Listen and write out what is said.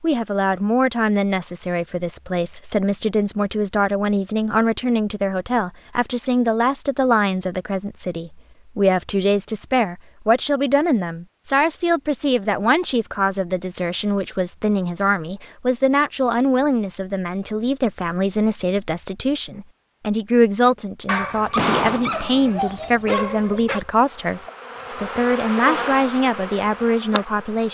"We have allowed more time than necessary for this place," said Mr. Dinsmore to his daughter one evening on returning to their hotel, after seeing the last of the lions of the Crescent City. "We have 2 days to spare. What shall be done in them?" Sarsfield perceived that one chief cause of the desertion, which was thinning his army, was the natural unwillingness of the men to leave their families in a state of destitution, and he grew exultant in the thought of the evident pain the discovery of his unbelief had caused her. The third and last rising up of the aboriginal population